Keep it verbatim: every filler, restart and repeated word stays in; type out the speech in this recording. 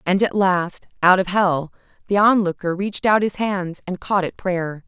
And at last, out of hell, the onlooker reached out his hands and caught at prayer.